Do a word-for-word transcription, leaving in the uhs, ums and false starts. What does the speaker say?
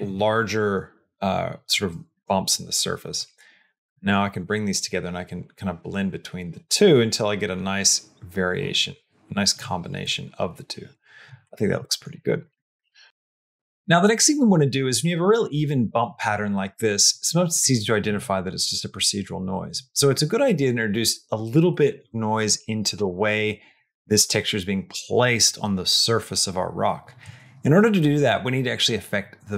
larger uh, sort of bumps in the surface. Now I can bring these together and I can kind of blend between the two until I get a nice variation, a nice combination of the two. I think that looks pretty good. Now, the next thing we want to do is when you have a real even bump pattern like this, sometimes it's easy to identify that it's just a procedural noise. So it's a good idea to introduce a little bit of noise into the way this texture is being placed on the surface of our rock. In order to do that, we need to actually affect the